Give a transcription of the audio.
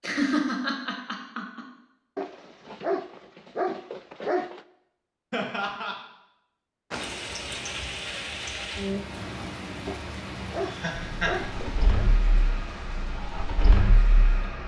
(no speech)